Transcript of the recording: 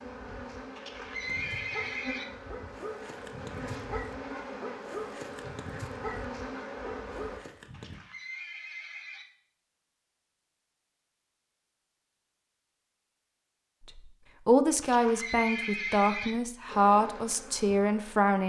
All the sky was banked with darkness, hard, austere and frowning.